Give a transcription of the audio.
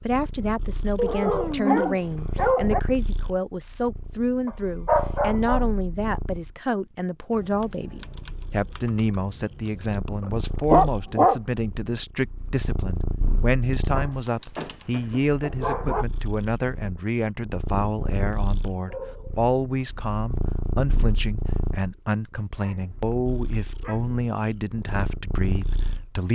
But after that the snow began to turn to rain, and the crazy quilt was soaked through and through, and not only that, but his coat and the poor doll baby. Captain Nemo set the example and was foremost in submitting to this strict discipline. When his time was up, he yielded his equipment to another and re-entered the foul air on board, always calm, unflinching, and uncomplaining. Oh, if only I didn't have to breathe, to